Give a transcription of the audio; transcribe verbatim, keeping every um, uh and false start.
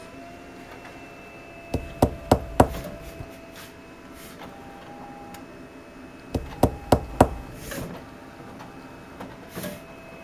(no speech)